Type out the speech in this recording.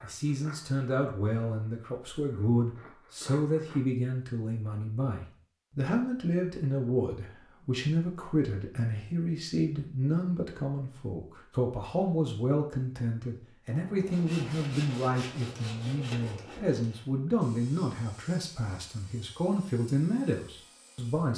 The seasons turned out well and the crops were good, so that he began to lay money by. The hermit lived in a wood, which he never quitted, and he received none but common folk. For Pahom was well contented, and everything would have been right if the neighboring peasants would only not have trespassed on his cornfields and meadows. By